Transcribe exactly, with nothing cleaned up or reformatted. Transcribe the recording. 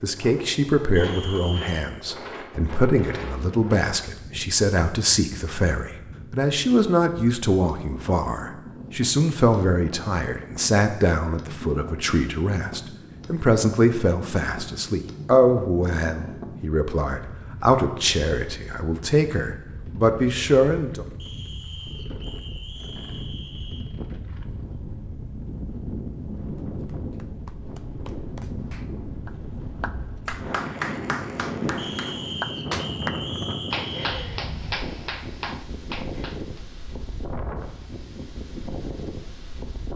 This cake she prepared with her own hands, and putting it in a little basket, she set out to seek the Fairy. But as she was not used to walking far, she soon felt very tired and sat down at the foot of a tree to rest, and presently fell fast asleep. "Oh, well," he replied, "out of charity I will take her, but be sure and don't..."